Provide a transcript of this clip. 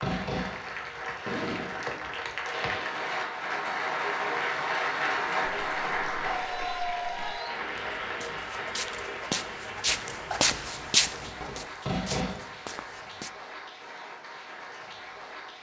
(no speech)